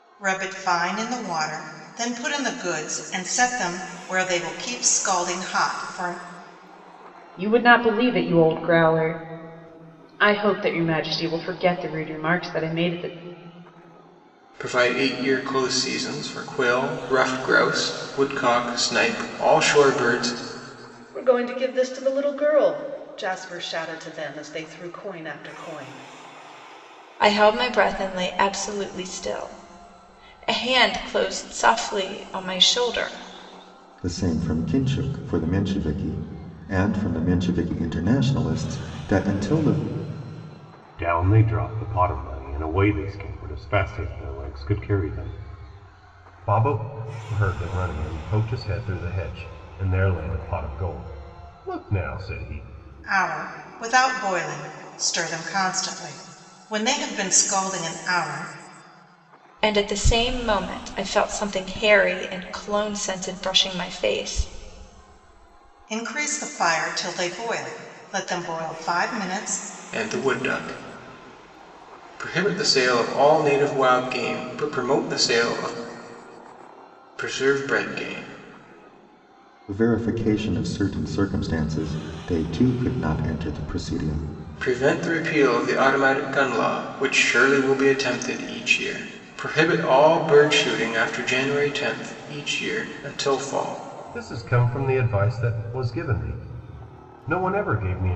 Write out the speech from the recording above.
Rub it fine in the water, then put in the goods and set them where they will keep scalding hot for... You would not believe it, you old growler. I hope that your Majesty will forget the rude remarks that I made at the... Provide 8-year close seasons for quail, ruffed grouse, woodcock, snipe, all shorebirds. We're going to give this to the little girl, Jasper shouted to them as they threw coin after coin. I held my breath and lay absolutely still. A hand closed softly on my shoulder. The same from Kinchuk for the Mensheviki, and from the Mensheviki internationalists that until the... Down they dropped the pot of money, and away they scampered as fast as their legs could carry them. Babo heard them running and poked his head through the hedge, and there lay the pot of gold. Look now, said he. Hour, without boiling, stir them constantly. When they have been scalding an hour... And at the same moment I felt something hairy and cologne-scented brushing my face. Increase the fire till they boil. Let them boil 5 minutes. And the wood duck. Prohibit the sale of all native wild game, but promote the sale of preserved bred game. The verification of certain circumstances, they too could not enter the Presidium. Prevent the repeal of the automatic gun law, which surely will be attempted each year. Prohibit all bird shooting after January 10th each year until fall. This has come from the advice that was given me. No one ever gave me